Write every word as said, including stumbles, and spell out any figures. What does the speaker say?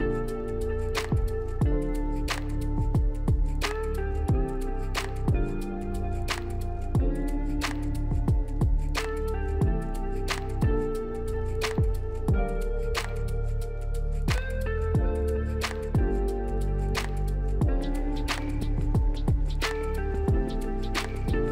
(no speech)